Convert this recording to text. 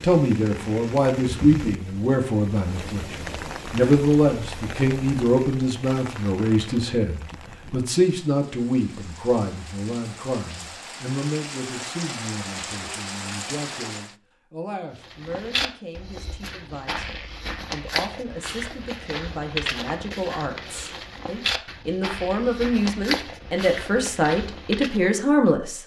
Tell me, therefore, why this weeping, and wherefore thine affliction? Nevertheless, the king neither opened his mouth nor raised his head, but ceased not to weep and cry with a loud cry, and lament with exceeding lamentation, and ejaculated, Alas! Merlin became his chief advisor, and often assisted the king by his magical arts. In the form of amusement, and at first sight it appears harmless.